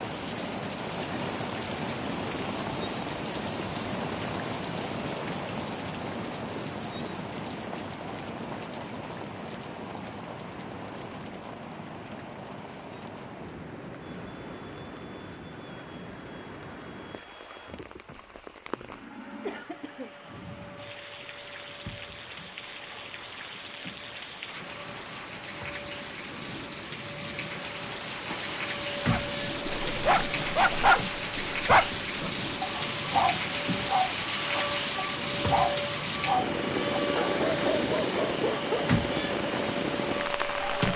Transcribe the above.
(no speech)